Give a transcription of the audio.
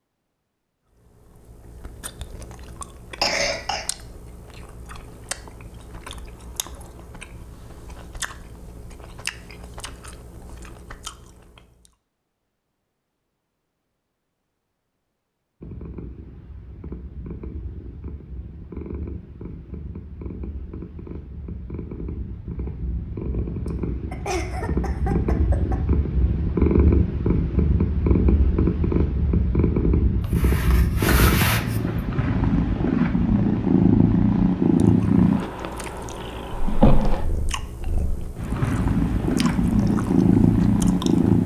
(no speech)